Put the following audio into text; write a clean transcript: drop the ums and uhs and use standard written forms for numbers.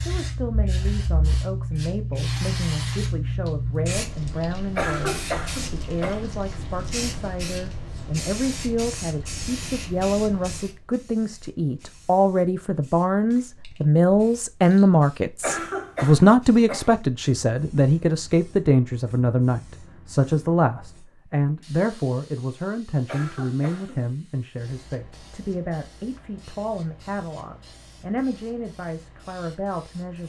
There were still many leaves on the oaks and maples, making a goodly show of red and brown and gold. The air was like sparkling cider, and every field had its heaps of yellow and russet good things to eat, all ready for the barns, the mills, and the markets. It was not to be expected, she said, that he could escape the dangers of another night, such as the last, and, therefore, it was her intention to remain with him and share his fate. To be about 8 feet tall in the catalogue, and Emma Jane advised Clara Belle to measure